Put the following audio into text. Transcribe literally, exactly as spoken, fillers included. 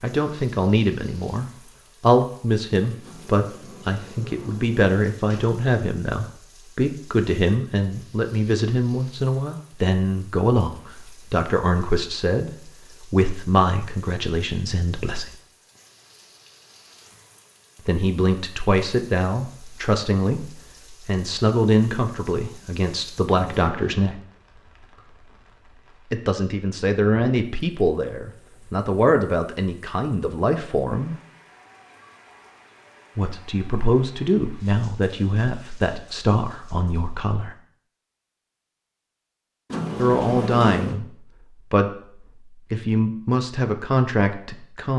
I don't think I'll need him anymore. I'll miss him, but I think it would be better if I don't have him now. Be good to him and let me visit him once in a while. Then go along, Doctor Arnquist said, with my congratulations and blessing. Then he blinked twice at Dal, trustingly, and snuggled in comfortably against the Black Doctor's neck. It doesn't even say there are any people there, not a word about any kind of life form. What do you propose to do now that you have that star on your collar? They're all dying, but if you must have a contract to come,